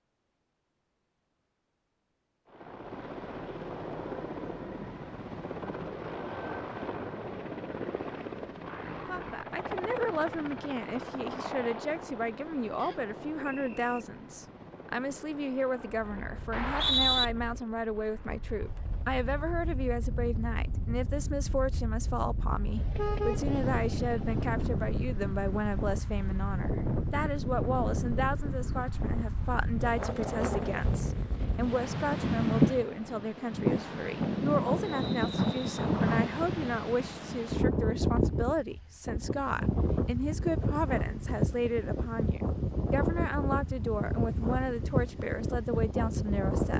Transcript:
Papa, I could never love him again if he should eject you by giving you all but a few hundred thousands. I must leave you here with the governor, for in half an hour I mount and ride away with my troop. I have ever heard of you as a brave knight, and if this misfortune must fall upon me, would sooner that I should have been captured by you than by one of less fame and honor. That is what Wallace and thousands of Scotchmen have fought and died to protest against, and what Scotchmen will do until their country is free. You are old enough now to do so, and I hope you not wish to shirk the responsibility, since God, in his good providence, has laid it upon you. The governor unlocked a door, and with one of the torch-bearers led the way down some narrow steps.